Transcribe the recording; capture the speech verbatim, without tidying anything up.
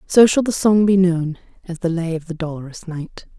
So shall the song be known as the Lay of the Dolorous Night.